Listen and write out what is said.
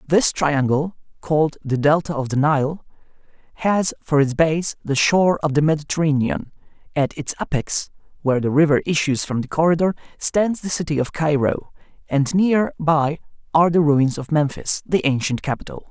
This triangle, called the Delta of the Nile, has for its base the shore of the Mediterranean. At its apex, where the river issues from the corridor, stands the city of Cairo, and nearby are the ruins of Memphis, the ancient capital.